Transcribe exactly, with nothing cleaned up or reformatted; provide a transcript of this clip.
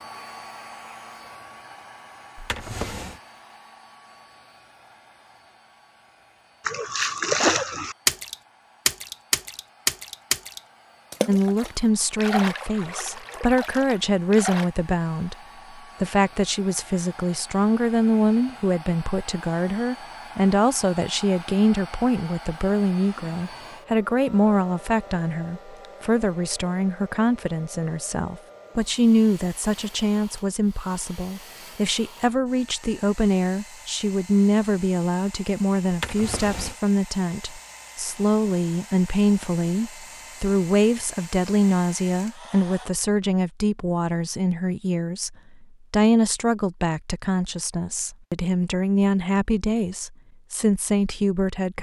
And looked him straight in the face. But her courage had risen with a bound. The fact that she was physically stronger than the woman who had been put to guard her, and also that she had gained her point with the burly Negro, had a great moral effect on her, further restoring her confidence in herself. But she knew that such a chance was impossible. If she ever reached the open air, she would never be allowed to get more than a few steps from the tent. Slowly and painfully, through waves of deadly nausea and with the surging of deep waters in her ears, Diana struggled back to consciousness. Him during the unhappy days since Saint Hubert had